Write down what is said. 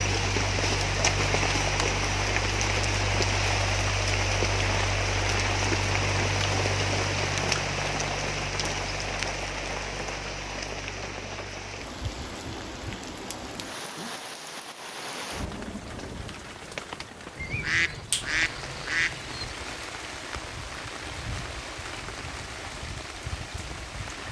(no speech)